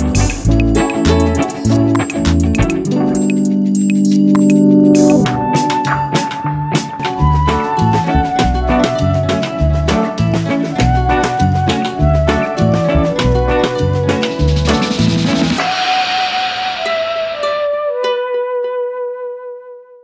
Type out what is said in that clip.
(no speech)